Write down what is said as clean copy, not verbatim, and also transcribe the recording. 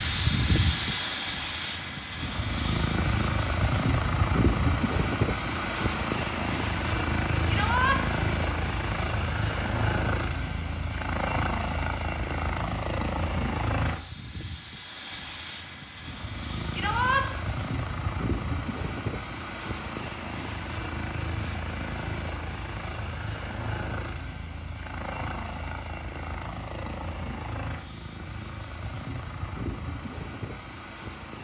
(no speech)